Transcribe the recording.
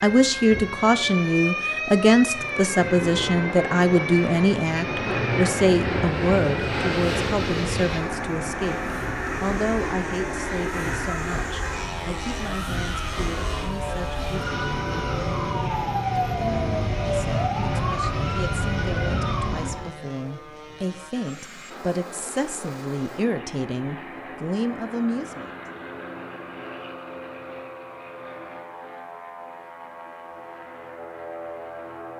I wish here to caution you against the supposition that I would do any act or say a word towards helping servants to escape. Although I hate slavery so much, I keep my hands clear of any such wicked. He said an expression he had seen there once or twice before, a faint but excessively irritating gleam of amusement.